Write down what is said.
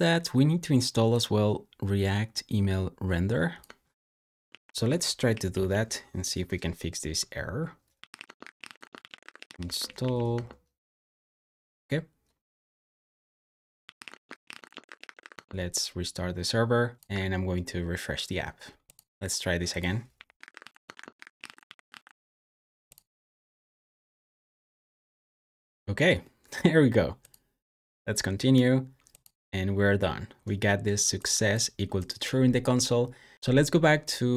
that, we need to install as well React Email Render. So let's try to do that and see if we can fix this error. Install. Okay. Let's restart the server and I'm going to refresh the app. Let's try this again. Okay, there we go. Let's continue and we're done. We got this success equal to true in the console. So let's go back to